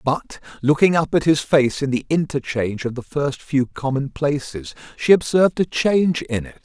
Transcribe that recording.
But, looking up at his face in the interchange of the first few commonplaces, she observed a change in it.